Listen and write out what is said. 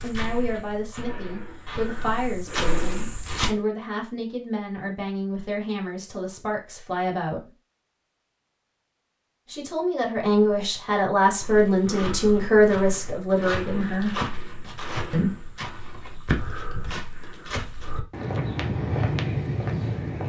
And now we are by the smithy, where the fire is blazing, and where the half-naked men are banging with their hammers till the sparks fly about. She told me that her anguish had at last spurred Linton to incur the risk of liberating her.